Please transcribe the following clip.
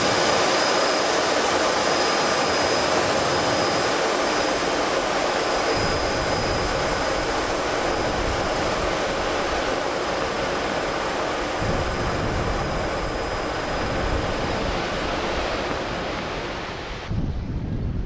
(no speech)